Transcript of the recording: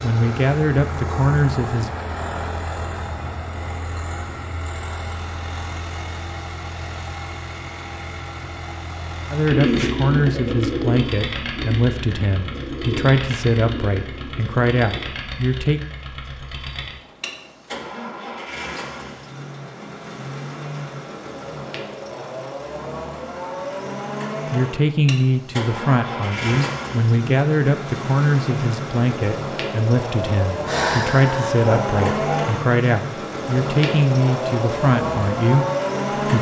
When we gathered up the corners of his blanket and lifted him, he tried to sit upright and cried out, "You're taking..." "You're taking me to the front, aren't you?" When we gathered up the corners of his blanket and lifted him, he tried to sit upright and cried out, "You're taking me to the front, aren't you?"